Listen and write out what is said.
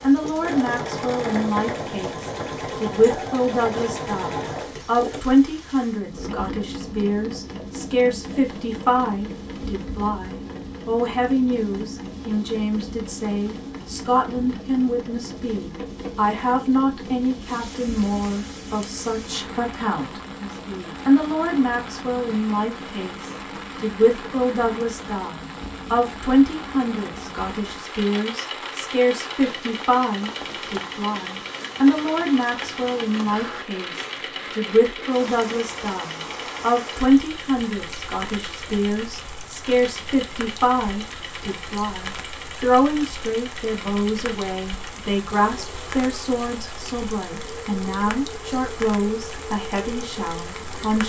And the Lord Maxwell in like case did with full Douglas die. Of 20,000 Scottish spears, scarce 55 did fly. O heavy news! King James did say, Scotland can witness be, I have not any captain more of such account as he. And the Lord Maxwell in like case did with full Douglas die. Of 20,000 Scottish spears, scarce 55 did fly. And the Lord Maxwell in like case did with full Douglas die. Of 20,000 Scottish spears, scarce 55 did fly. Throwing straight their bows away, they grasped their swords so bright, and now sharp blows, a heavy shower on